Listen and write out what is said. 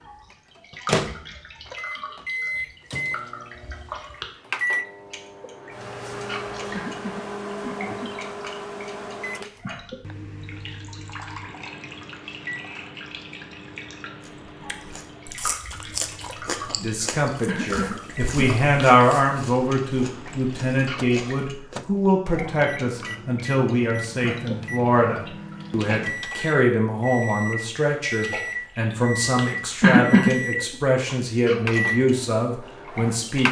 Discomfiture. If we hand our arms over to Lieutenant Gatewood, who will protect us until we are safe in Florida? Who had carried him home on the stretcher, and from some extravagant expressions he had made use of when speaking